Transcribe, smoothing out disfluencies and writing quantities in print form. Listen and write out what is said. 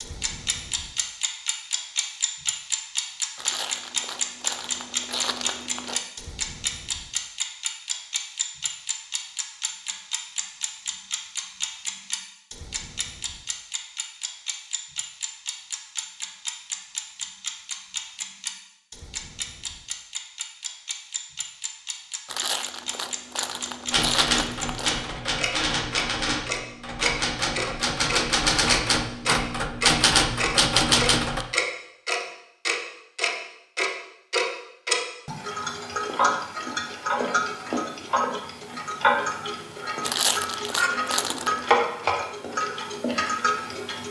(no speech)